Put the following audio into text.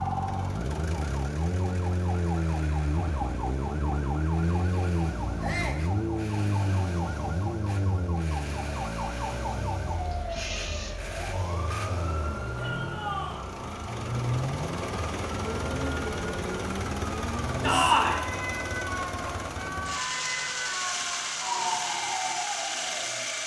(no speech)